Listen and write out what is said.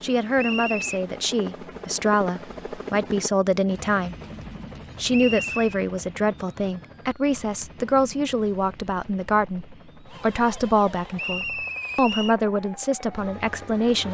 She had heard her mother say that she, Estralla, might be sold at any time. She knew that slavery was a dreadful thing. At recess, the girls usually walked about in the garden or tossed a ball back and forth. At home, her mother would insist upon an explanation